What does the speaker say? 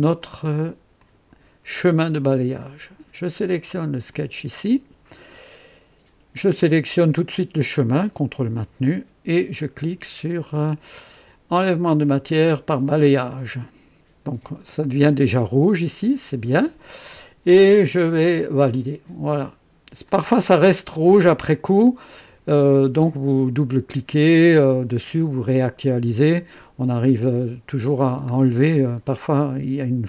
notre chemin de balayage. Je sélectionne le sketch ici, je sélectionne tout de suite le chemin, CTRL maintenu, et je clique sur enlèvement de matière par balayage. Donc ça devient déjà rouge ici, c'est bien, et je vais valider. Voilà. Parfois ça reste rouge après coup, donc vous double-cliquez dessus, vous réactualisez, on arrive toujours à enlever, parfois il y a une